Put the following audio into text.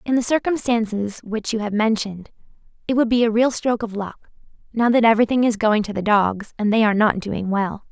In the circumstances which you have mentioned, it would be a real stroke of luck, now that everything is going to the dogs and they are not doing well.